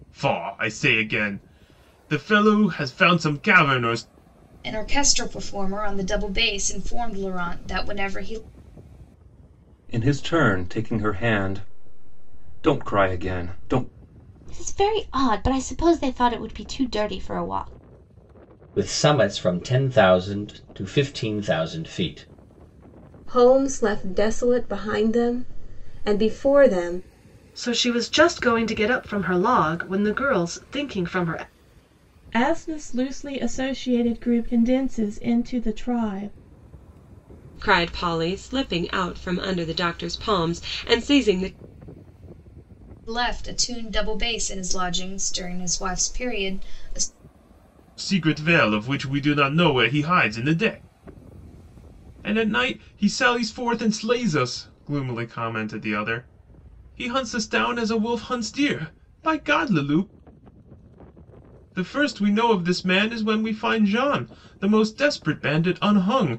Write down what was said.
For, I say again, the fellow has found some cavern or... An orchestral performer on the double bass informed Laurent that whenever he... In his turn, taking her hand, "Don't cry again. Don't..." This is very odd, but I suppose they thought it would be too dirty for a walk. With summits from 10,000 to 15,000 feet. Homes left desolate behind them, and before them. So she was just going to get up from her log when the girls, thinking from her... As this loosely associated group condenses into the tribe, cried Polly, slipping out from under the doctor's palms and seizing the... Left a tuned double bass in his lodgings during his wife's period. A secret veil of which we do not know where he hides in the day. And at night he sallies forth and slays us, gloomily commented the other. He hunts us down as a wolf hunts deer. By God, Leloup! The first we know of this man is when we find Jean, the most desperate bandit, unhung,